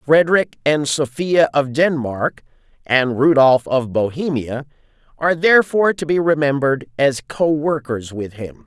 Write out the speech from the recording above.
Frederick and Sophia of Denmark, and Rudolph of Bohemia, are therefore to be remembered as co-workers with him.